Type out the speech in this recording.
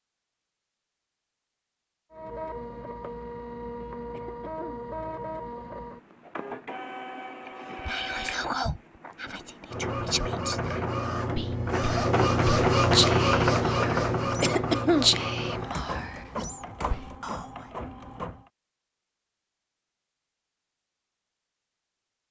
Agora vai ter divertimentos.